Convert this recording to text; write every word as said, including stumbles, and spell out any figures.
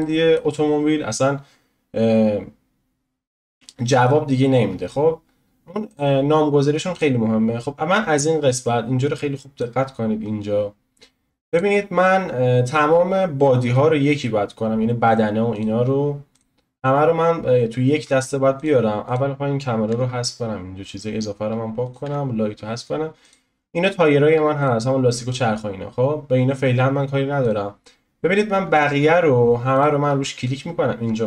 اتومبیل اصلا جواب دیگه نمیده. خب اون نامگذاریشون خیلی مهمه. خب من از این قسمت اینجا رو خیلی خوب دقت کنید. اینجا ببینید من تمام بادی ها رو یکی باید کنم، یعنی بدنه و اینا رو همه رو من توی یک دسته باید بیارم. اول من این کامera رو حذف کنم، اینجا چیزای اضافه رو من پاک کنم، لایت رو حذف کنم. اینا تایرای من هست، همون لاستیک و چرخ اینا. خب به اینا فعلا من کاری ندارم. ببینید من بقیه رو همه رو من روش کلیک میکنم اینجا